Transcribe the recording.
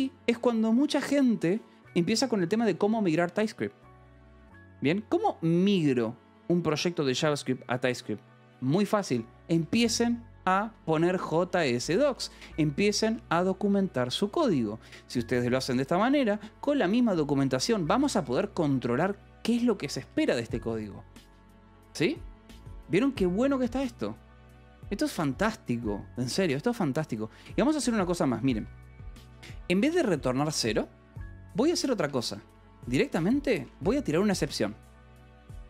es cuando mucha gente empieza con el tema de cómo migrar TypeScript. Bien, ¿cómo migro un proyecto de JavaScript a TypeScript? Muy fácil. Empiecen a poner JSDocs. Empiecen a documentar su código. Si ustedes lo hacen de esta manera, con la misma documentación vamos a poder controlar qué es lo que se espera de este código. ¿Sí? ¿Vieron qué bueno que está esto? Esto es fantástico. En serio, esto es fantástico. Y vamos a hacer una cosa más. Miren. En vez de retornar 0, voy a hacer otra cosa. Directamente voy a tirar una excepción.